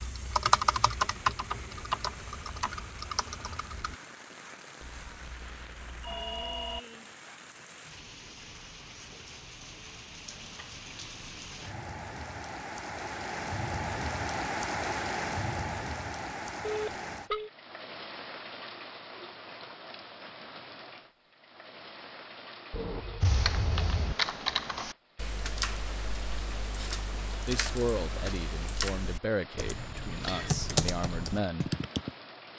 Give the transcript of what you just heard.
They swirled, eddied, and formed a barricade between us and the armored men.